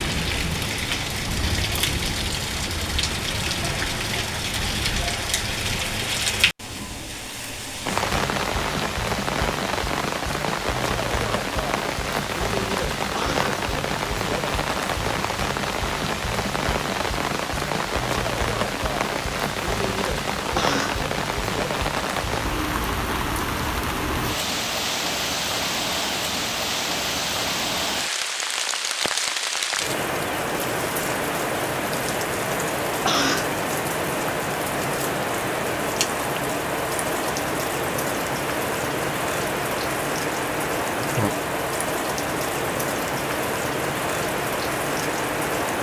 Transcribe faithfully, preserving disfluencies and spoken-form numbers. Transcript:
(no speech)